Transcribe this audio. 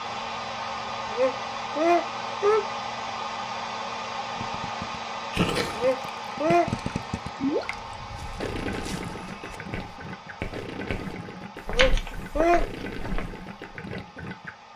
(no speech)